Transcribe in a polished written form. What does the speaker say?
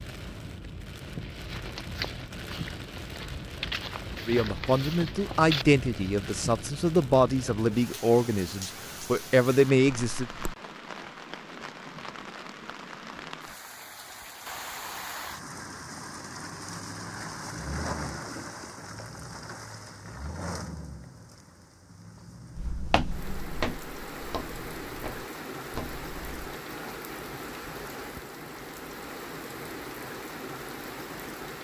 On the fundamental identity of the substance of the bodies of living organisms, wherever they may exist.